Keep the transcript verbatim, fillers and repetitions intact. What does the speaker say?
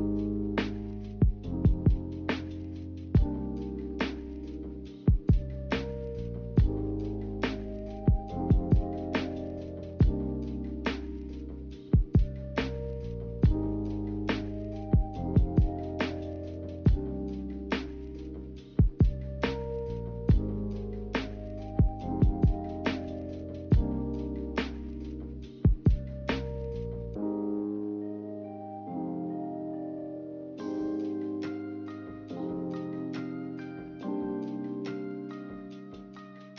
(no speech)